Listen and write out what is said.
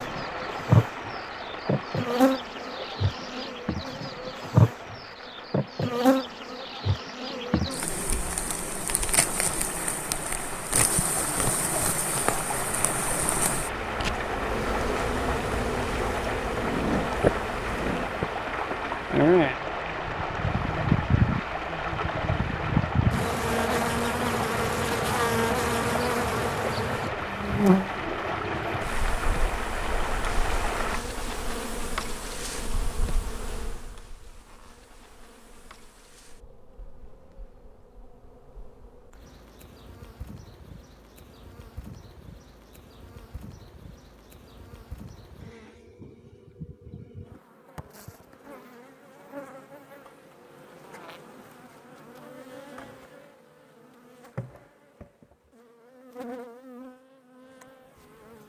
Alright.